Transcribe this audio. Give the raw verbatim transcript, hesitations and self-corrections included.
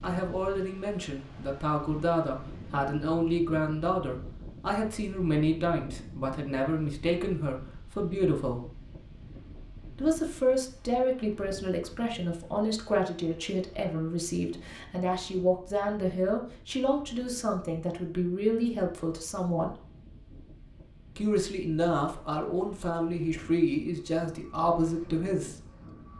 I have already mentioned that Thakur Dada had an only granddaughter. I had seen her many times, but had never mistaken her for beautiful. It was the first directly personal expression of honest gratitude she had ever received, and as she walked down the hill, she longed to do something that would be really helpful to someone. Curiously enough, our own family history is just the opposite to his.